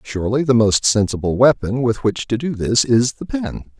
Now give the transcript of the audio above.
Surely the most sensible weapon with which to do this is the pen.